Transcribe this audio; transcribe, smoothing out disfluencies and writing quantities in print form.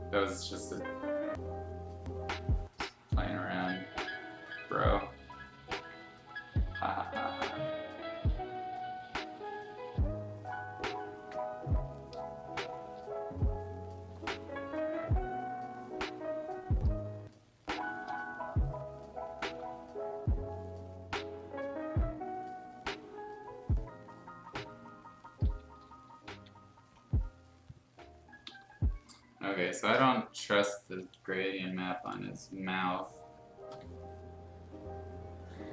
That was just a playing around, bro. Ha ha ha. Okay, so I don't trust the gradient map on his mouth.